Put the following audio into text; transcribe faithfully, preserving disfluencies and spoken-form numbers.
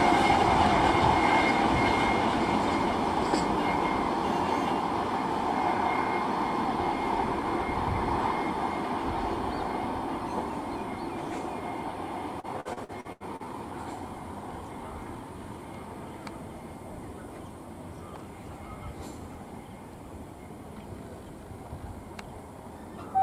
(no speech)